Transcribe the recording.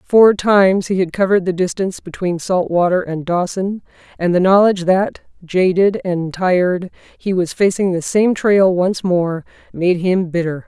4 times he had covered the distance between Saltwater and Dawson, and the knowledge that, jaded and tired, he was facing the same trail once more made him bitter.